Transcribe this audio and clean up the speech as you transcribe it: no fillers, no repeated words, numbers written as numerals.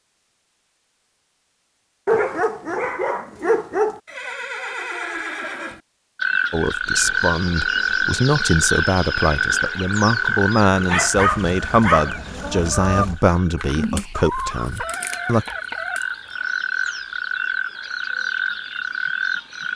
Of despond was not in so bad a plight as that remarkable man and self-made humbug, Josiah Bounderby of Copetown.